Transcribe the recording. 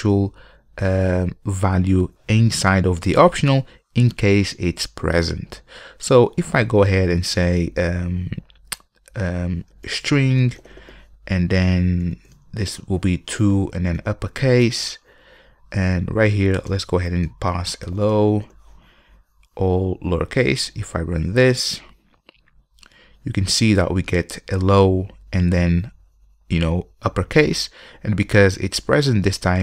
actual value inside of the optional in case it's present. So if I go ahead and say string, and then this will be 2 and then uppercase, and right here let's go ahead and pass hello, all lowercase. If I run this, you can see that we get hello and then uppercase, and because it's present this time